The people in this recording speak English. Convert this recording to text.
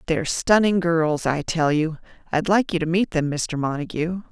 They're stunning girls, I tell you. I'd like you to meet them, Mr. Montague.